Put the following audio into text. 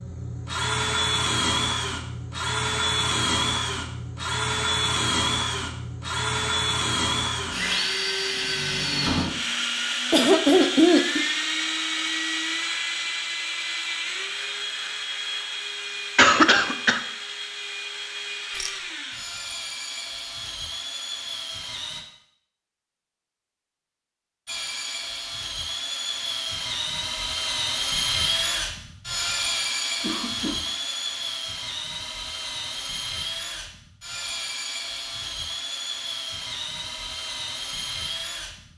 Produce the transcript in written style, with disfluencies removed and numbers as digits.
(no speech)